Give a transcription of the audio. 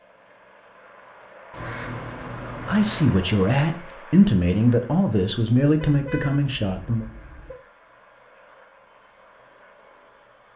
I see what you're at, intimating that all this was merely to make the coming shot